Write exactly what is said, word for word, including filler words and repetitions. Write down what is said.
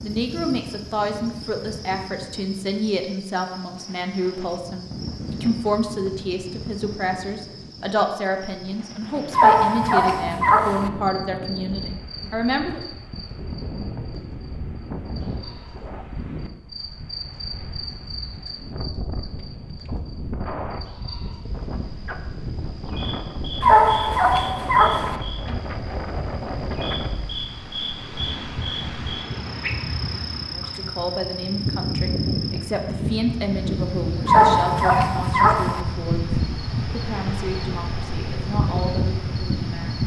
The Negro makes a thousand fruitless efforts to insinuate himself amongst men who repulse him. He conforms to the taste of his oppressors, adopts their opinions, and hopes by imitating them to form a part of their community. I remember to call by the name of country, except the faint image of a home which the shelter of his monstrous rule affords. The primacy of democracy is not all that